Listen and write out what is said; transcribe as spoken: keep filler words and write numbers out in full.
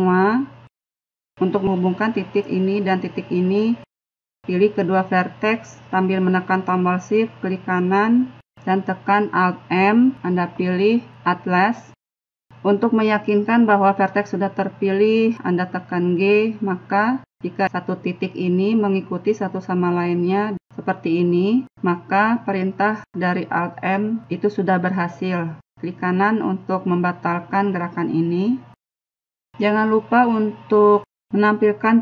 semua. Untuk menghubungkan titik ini dan titik ini, pilih kedua vertex sambil menekan tombol shift, klik kanan, dan tekan alt M. Anda pilih atlas. Untuk meyakinkan bahwa vertex sudah terpilih, Anda tekan G. Maka jika satu titik ini mengikuti satu sama lainnya seperti ini, maka perintah dari alt M itu sudah berhasil. Klik kanan untuk membatalkan gerakan ini. Jangan lupa untuk menampilkan